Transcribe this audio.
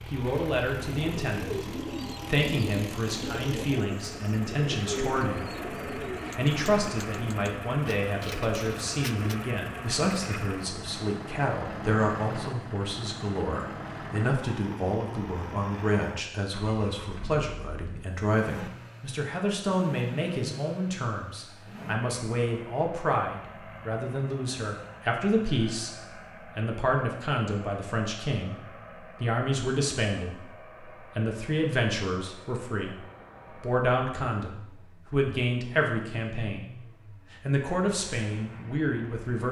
He wrote a letter to the intendant, thanking him for his kind feelings and intentions toward him, and he trusted that he might one day have the pleasure of seeing him again. Besides the herds of sleek cattle, there are also horses galore, enough to do all of the work on the ranch as well as for pleasure riding and driving. Mr. Heatherstone may make his own terms. I must waive all pride rather than lose her. After the peace and the pardon of Condé by the French king, the armies were disbanded, and the three adventurers were free, bore down Condé, who had gained every campaign, and the court of Spain, wearied with reverse